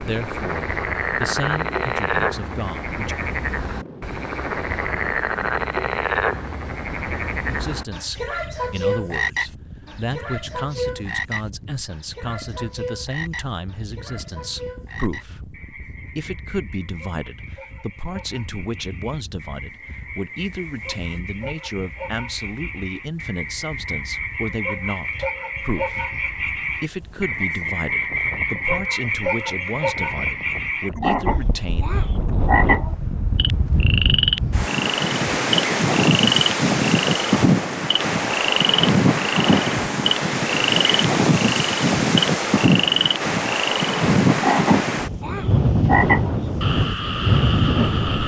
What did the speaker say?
Therefore, the same attributes of God which existence. In other words, that which constitutes God's essence constitutes at the same time His existence. Proof. If it could be divided, the parts into which it was divided would either retain the nature of absolutely infinite substance, or they would not. Proof. If it could be divided, the parts into which it was divided would either retain